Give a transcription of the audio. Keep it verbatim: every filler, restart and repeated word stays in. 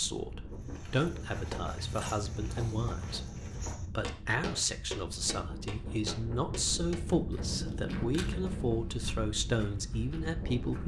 sword. Don't advertise for husband and wives. But our section of society is not so thoughtless that we can afford to throw stones even at people who